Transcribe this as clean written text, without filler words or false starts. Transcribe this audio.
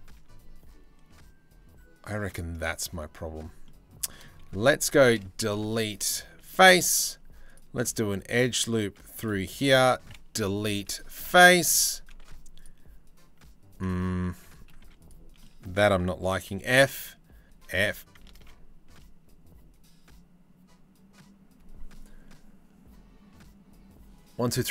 I reckon that's my problem. Let's go delete face. Let's do an edge loop through here. Delete face. That I'm not liking. F. One, two,